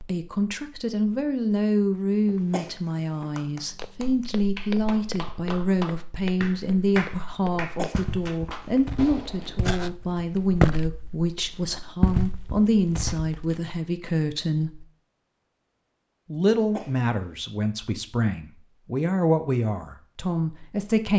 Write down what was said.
A contracted and very low room met my eyes, faintly lighted by a row of panes in the upper half of the door, and not at all by the window, which was hung on the inside with a heavy curtain. "Little matters whence we sprang. We are what we are." Tom, as they came